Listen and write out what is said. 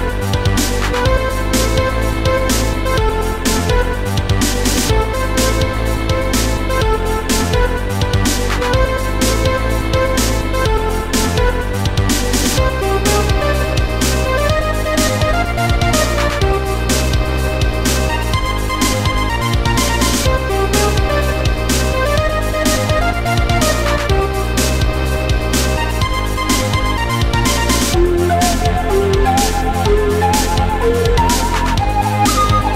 (no speech)